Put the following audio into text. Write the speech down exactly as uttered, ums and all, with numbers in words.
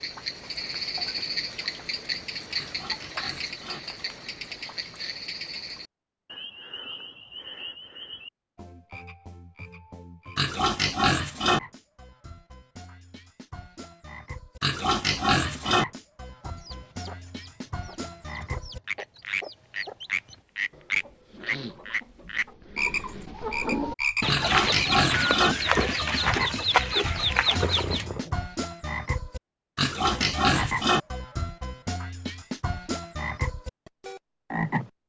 (no speech)